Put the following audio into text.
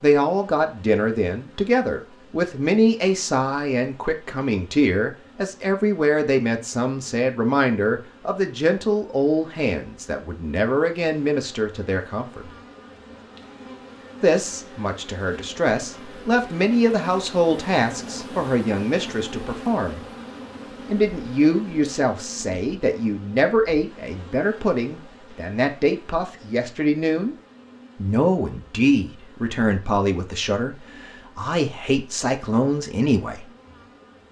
They all got dinner then together, with many a sigh and quick-coming tear, as everywhere they met some sad reminder of the gentle old hands that would never again minister to their comfort. This, much to her distress, left many of the household tasks for her young mistress to perform. And didn't you yourself say that you never ate a better pudding than that date puff yesterday noon? No, indeed, returned Polly with a shudder. I hate cyclones anyway.